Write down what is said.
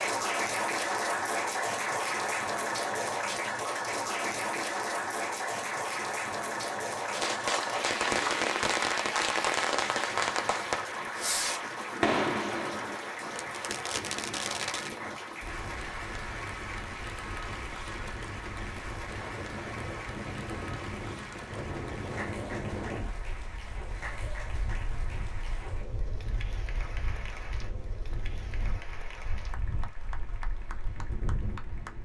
(no speech)